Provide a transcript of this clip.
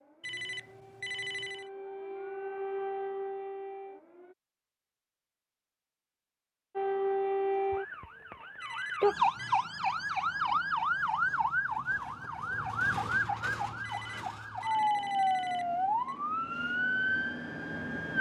(no speech)